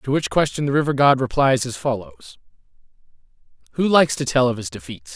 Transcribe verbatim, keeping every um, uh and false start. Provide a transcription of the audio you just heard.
To which question the river god replies as follows. Who likes to tell of his defeats?